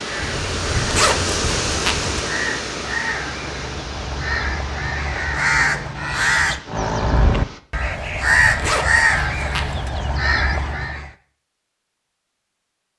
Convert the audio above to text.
(no speech)